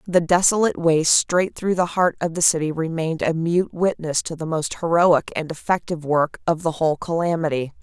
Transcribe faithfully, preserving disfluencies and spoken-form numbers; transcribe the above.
The desolate waste straight through the heart of the city remained a mute witness to the most heroic and effective work of the whole calamity.